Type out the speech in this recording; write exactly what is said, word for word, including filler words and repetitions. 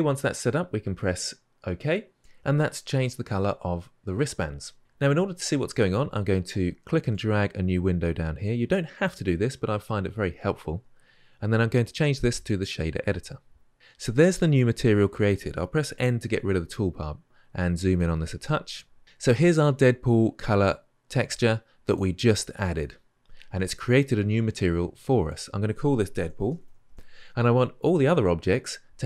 Once that's set up, we can press OK, and that's changed the color of the wristbands. Now, in order to see what's going on, I'm going to click and drag a new window down here. You don't have to do this, but I find it very helpful. And then I'm going to change this to the shader editor. So there's the new material created. I'll press N to get rid of the toolbar and zoom in on this a touch. So here's our Deadpool color texture that we just added. And it's created a new material for us. I'm going to call this Deadpool. And I want all the other objects to